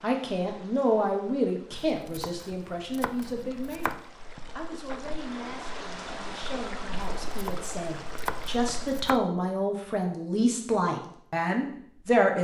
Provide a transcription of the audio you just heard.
I really can't resist the impression that he's a big man. I was already mastering the show, perhaps he had said. Just the tone my old friend least liked. And there